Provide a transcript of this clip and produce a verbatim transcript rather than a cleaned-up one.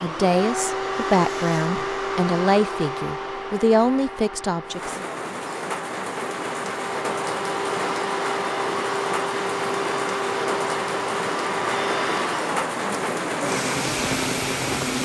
A dais, a background, and a lay figure were the only fixed objects.